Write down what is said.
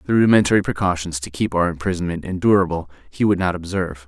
The rudimentary precautions to keep our imprisonment endurable he would not observe.